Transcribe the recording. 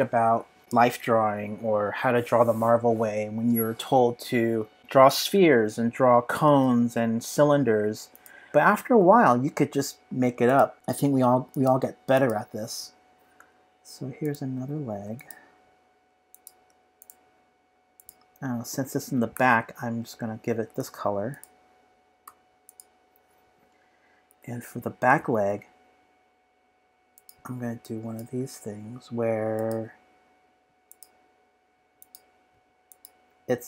about life drawing or how to draw the Marvel way, when you're told to draw spheres and draw cones and cylinders. But after a while, you could just make it up. I think we all get better at this. So here's another leg. Since it's in the back, I'm just going to give it this color. And for the back leg, I'm going to do one of these things where it's